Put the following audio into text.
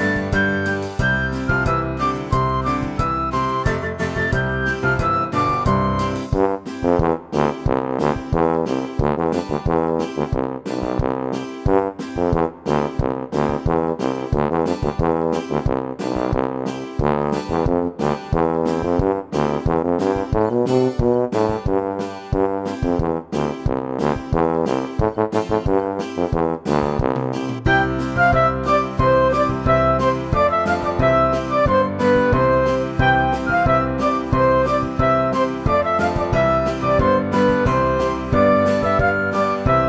(no speech)